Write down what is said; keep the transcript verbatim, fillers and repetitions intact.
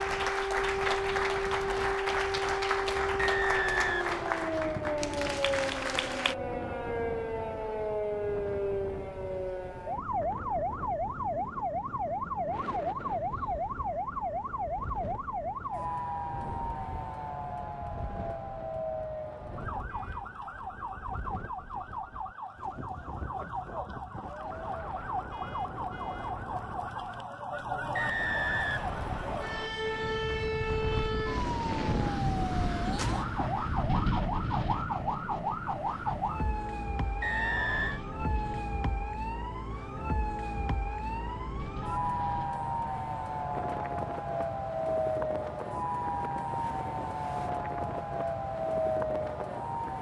(no speech)